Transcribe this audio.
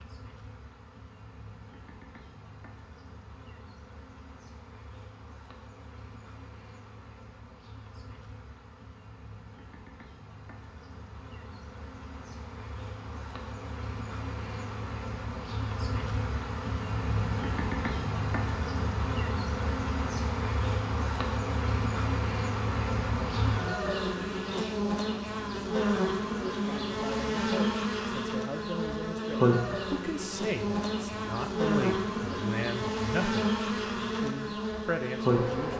Since her husband was in his grave, who can say that it's not the lady or the man with nothing? Fred answered as usual.